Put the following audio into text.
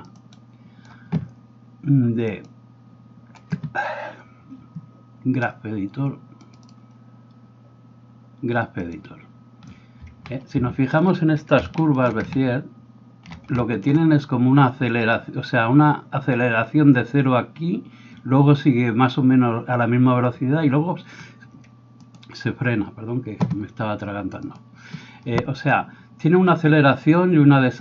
de Graph Editor. Si nos fijamos en estas curvas Bézier, lo que tienen es como una aceleración, o sea, una aceleración de 0 aquí, luego sigue más o menos a la misma velocidad y luego se frena. Perdón, que me estaba atragantando. O sea, tiene una aceleración y una